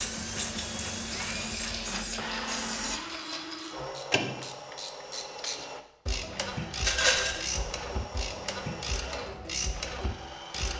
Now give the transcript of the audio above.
(no speech)